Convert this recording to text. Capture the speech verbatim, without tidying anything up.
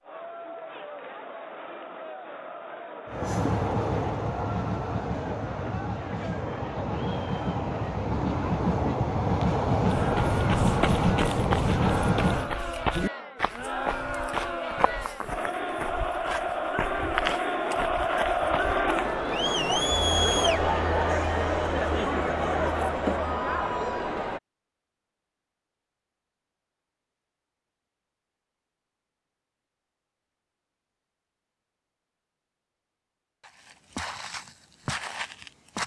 (no speech)